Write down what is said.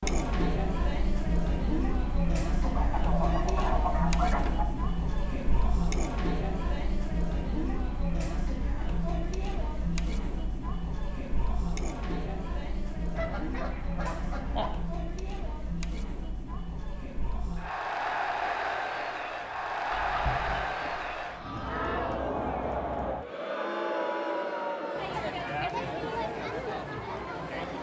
(no speech)